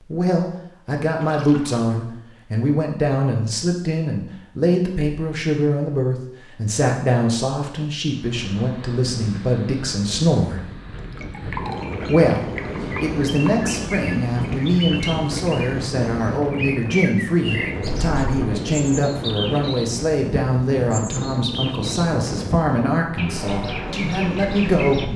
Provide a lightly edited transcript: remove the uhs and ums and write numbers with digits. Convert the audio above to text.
Well, I got my boots on, and we went down and slipped in and laid the paper of sugar on the berth and sat down soft and sheepish and went to listening to Bud Dixon snore. Well, it was the next spring after me and Tom Sawyer set our old nigger Jim free, the time he was chained up for a runaway slave down there on Tom's Uncle Silas's farm in Arkansas. He hadn't let me go.